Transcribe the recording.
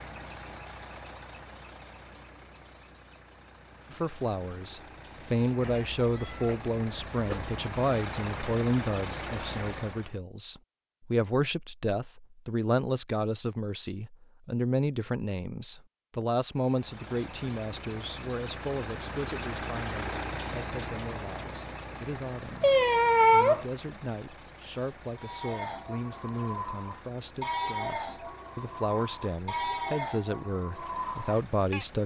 For flowers, fain would I show the full-blown spring which abides in the coiling buds of snow-covered hills. We have worshipped death, the relentless goddess of mercy, under many different names. The last moments of the great tea masters were as full of exquisite refinement as had been their lives. It is autumn. In the desert night, sharp like a sword, gleams the moon upon the frosted grass, where the flower stems, heads as it were, without body stuck